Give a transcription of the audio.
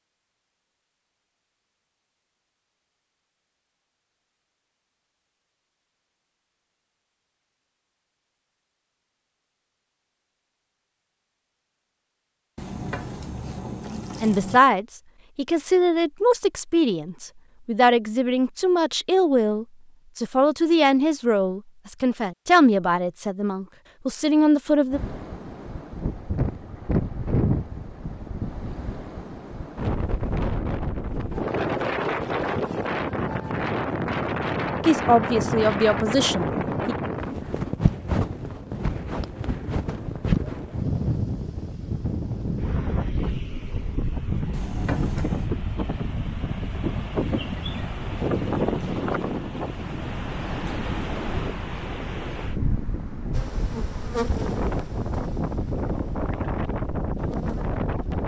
And besides, he considered it most expedient, without exhibiting too much ill will, to follow to the end his rôle as confessor. "Tell me about it," said the monk, who was sitting on the foot of the... He's obviously of the opposition.